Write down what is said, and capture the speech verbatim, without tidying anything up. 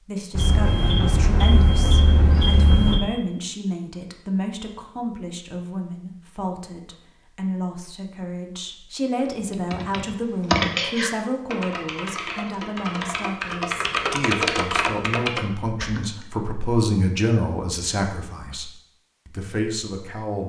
This discovery was tremendous, and from the moment she made it, the most accomplished of women faltered and lost her courage. She led Isabel out of the room, through several corridors, and up a long staircase. He, of course, felt no compunctions for proposing a general as a sacrifice. The face of a cowled